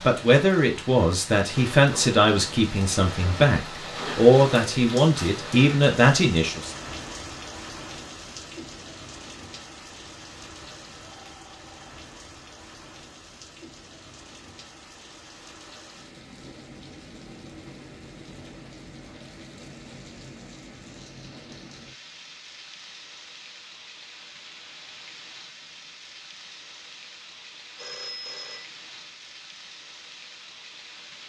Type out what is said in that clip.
But whether it was that he fancied I was keeping something back, or that he wanted, even at that initial stage,